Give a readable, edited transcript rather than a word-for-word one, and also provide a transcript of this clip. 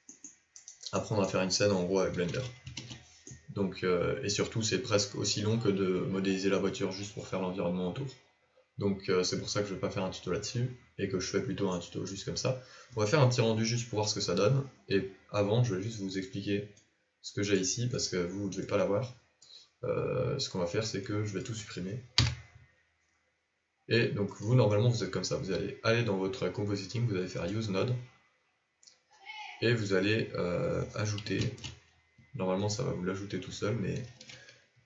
apprendre à faire une scène en gros avec Blender. Donc, et surtout c'est presque aussi long que de modéliser la voiture juste pour faire l'environnement autour. Donc c'est pour ça que je ne vais pas faire un tuto là-dessus, et que je fais plutôt un tuto juste comme ça. On va faire un petit rendu juste pour voir ce que ça donne, et avant je vais juste vous expliquer ce que j'ai ici, parce que vous ne devez pas l'avoir. Ce qu'on va faire, c'est que je vais tout supprimer. Et donc vous, normalement, vous êtes comme ça. Vous allez aller dans votre compositing, vous allez faire Use Node, et vous allez ajouter. Normalement, ça va vous l'ajouter tout seul, mais